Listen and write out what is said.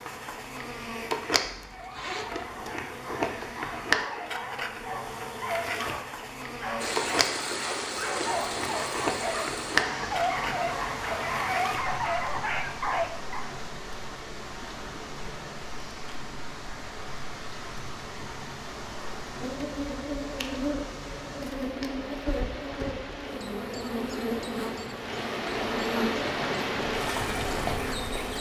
(no speech)